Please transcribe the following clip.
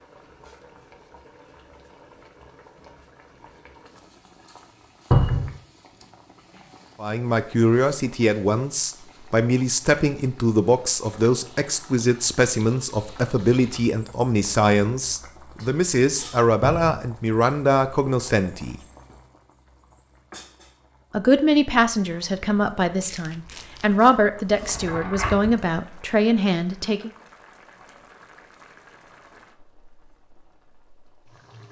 Satisfying my curiosity at once, by merely stepping into the box of those exquisite specimens of affability and omniscience, the Misses Arabella and Miranda Cognoscenti. A good many passengers had come up by this time, and Robert, the deck steward, was going about, tray in hand, taking